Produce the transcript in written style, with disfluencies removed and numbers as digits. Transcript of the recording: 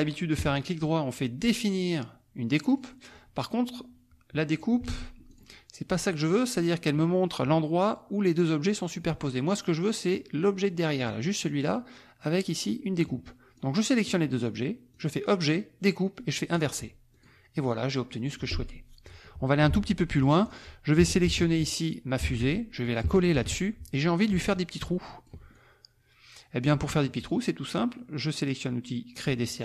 l'habitude de faire un clic droit, on fait définir une découpe. Par contre, la découpe, c'est pas ça que je veux, c'est-à-dire qu'elle me montre l'endroit où les deux objets sont superposés. Moi, ce que je veux, c'est l'objet de derrière, là, juste celui-là, avec ici une découpe. Donc je sélectionne les deux objets, je fais objet, découpe, et je fais inverser. Et voilà, j'ai obtenu ce que je souhaitais. On va aller un tout petit peu plus loin. Je vais sélectionner ici ma fusée, je vais la coller là-dessus, et j'ai envie de lui faire des petits trous. Eh bien, pour faire des petits trous, c'est tout simple. Je sélectionne l'outil créer des cercles.